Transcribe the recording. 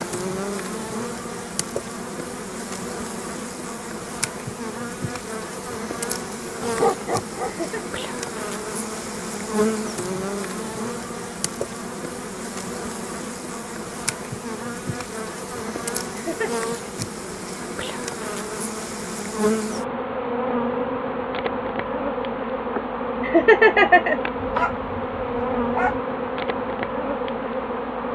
(no speech)